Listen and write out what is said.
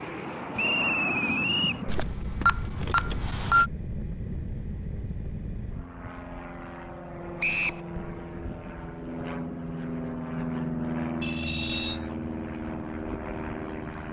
(no speech)